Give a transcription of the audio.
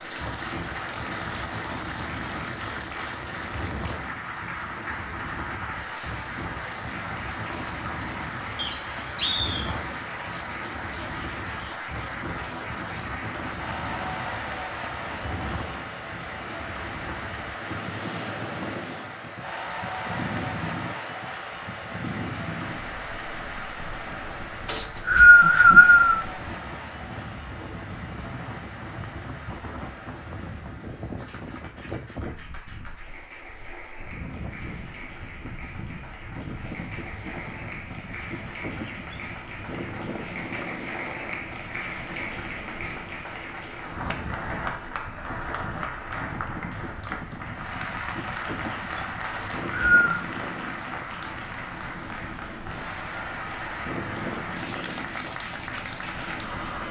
(no speech)